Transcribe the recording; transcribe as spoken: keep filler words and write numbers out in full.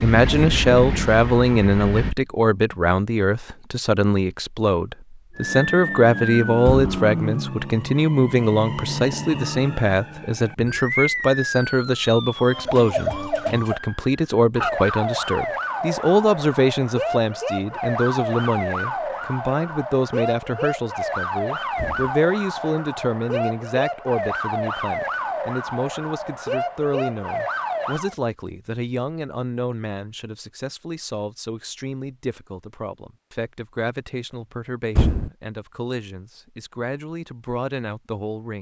Imagine a shell traveling in an elliptic orbit round the Earth to suddenly explode. The center of gravity of all its fragments would continue moving along precisely the same path as had been traversed by the center of the shell before explosion, and would complete its orbit quite undisturbed. These old observations of Flamsteed and those of Lemonnier, combined with those made after Herschel's discovery, were very useful in determining an exact orbit for the new planet, and its motion was considered thoroughly known. Was it likely that a young and unknown man should have successfully solved so extremely difficult a problem? The effect of gravitational perturbation and of collisions is gradually to broaden out the whole ring.